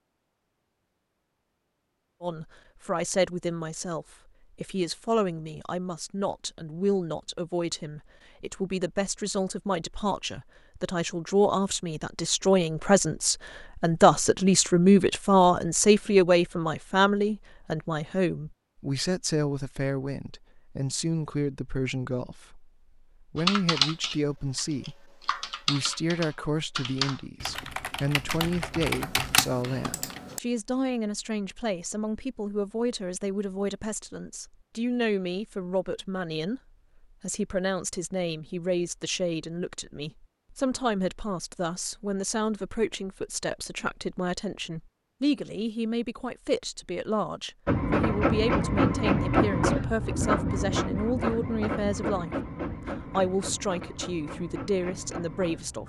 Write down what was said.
On, for I said within myself, if he is following me, I must not and will not avoid him. It will be the best result of my departure, that I shall draw after me that destroying presence, and thus at least remove it far and safely away from my family and my home. We set sail with a fair wind, and soon cleared the Persian Gulf. When we had reached the open sea, we steered our course to the Indies, and the 20th day saw land. She is dying in a strange place, among people who avoid her as they would avoid a pestilence. Do you know me for Robert Mannion? As he pronounced his name, he raised the shade and looked at me. Some time had passed thus, when the sound of approaching footsteps attracted my attention. Legally, he may be quite fit to be at large, for he will be able to maintain the appearance of perfect self-possession in all the ordinary affairs of life. I will strike at you through the dearest and the bravest of